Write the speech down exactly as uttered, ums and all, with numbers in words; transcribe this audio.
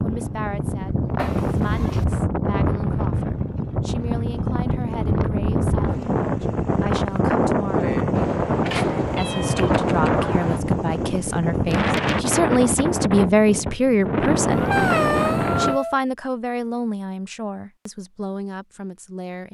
when Miss Barrett said, "It's my niece, Magdalen Crawford." She merely inclined her head in grave, silent apology. "I shall come tomorrow," he said, as he stooped to drop a careless goodbye kiss on her face. "She certainly seems to be a very superior person. She will find the cove very lonely, I am sure." This was blowing up from its lair